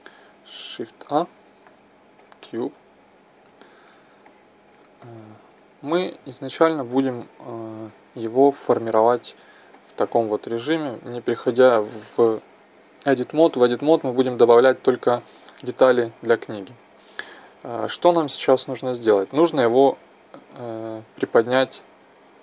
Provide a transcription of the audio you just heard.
Shift-A, Cube. Мы изначально будем его формировать в таком вот режиме, не переходя в Edit Mode. В Edit Mode мы будем добавлять только детали для книги. Что нам сейчас нужно сделать? Нужно его приподнять